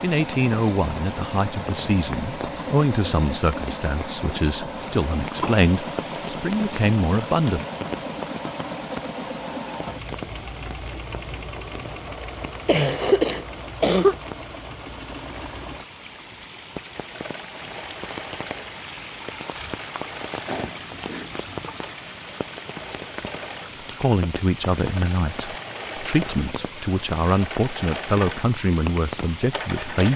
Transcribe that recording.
In 1801, at the height of the season, owing to some circumstance which is still unexplained, spring became more abundant. Calling to each other in the night, treatment to which our unfortunate fellow countrymen were subjected at